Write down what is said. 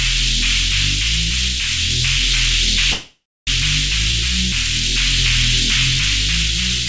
(no speech)